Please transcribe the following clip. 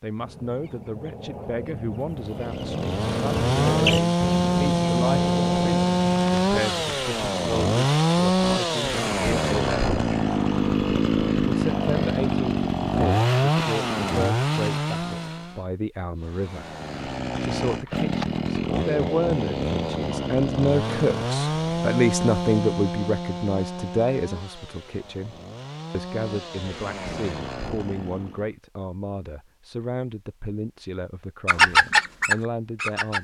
They must know that the wretched beggar who wanders about the streets leads the life of a prince, September 1854 was the first great battle by the Alma River. To sort the kitchens, there were no kitchens and no cooks, at least nothing that would be recognised today as a hospital kitchen. Was gathered in the Black Sea, forming one great armada, surrounded the peninsula of the Crimea, and landed their army.